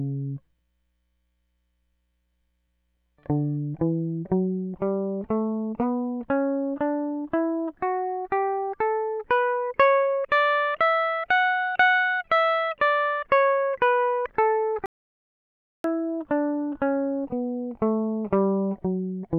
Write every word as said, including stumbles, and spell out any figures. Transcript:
(no speech)